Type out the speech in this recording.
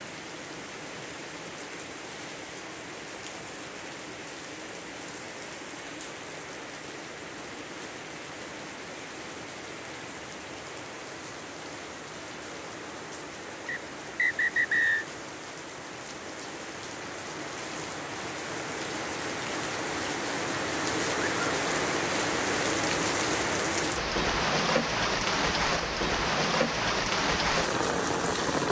(no speech)